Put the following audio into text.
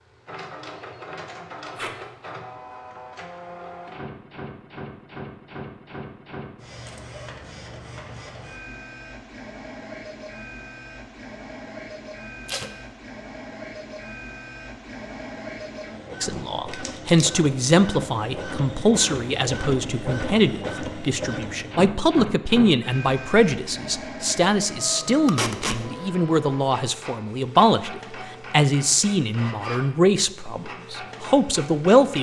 Law, hence to exemplify compulsory as opposed to competitive distribution. By public opinion and by prejudices, status is still maintained even where the law has formally abolished it, as is seen in modern race problems. Hopes of the wealthy